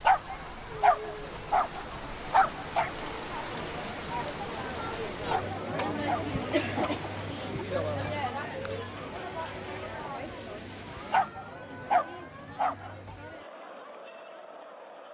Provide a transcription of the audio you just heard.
(no speech)